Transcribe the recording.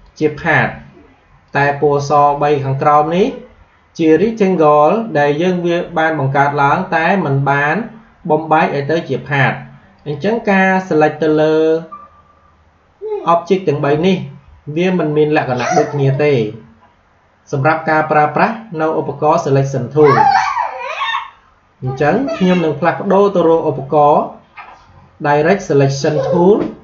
chia phạt tại bộ so bay hàng tròn ní chia rectangle để dân việc ban bằng card láng tái mình bán bom bái ở tới chia phạt anh chẳng ca selector object từng bảy ní viên mình lại còn lại được nhiều tệ sầm ráp ca pra no opco selection tool chẳng nhôm đừng plug đô toro opco direct selection tool